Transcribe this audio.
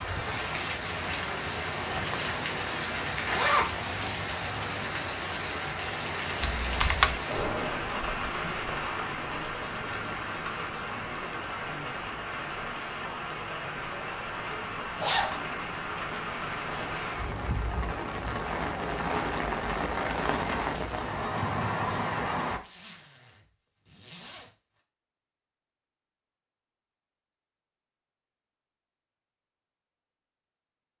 (no speech)